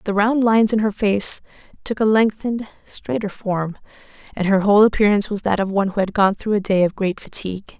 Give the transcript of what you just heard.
The round lines in her face took a lengthened, straighter form, and her whole appearance was that of one who had gone through a day of great fatigue.